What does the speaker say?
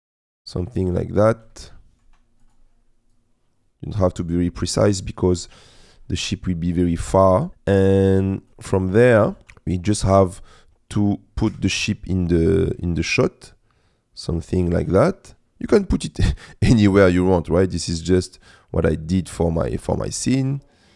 something like that. You don't have to be very precise because the ship will be very far. And from there, we just have to put the ship in the shot, something like that. You can put it anywhere you want, right? This is just what I did for my scene.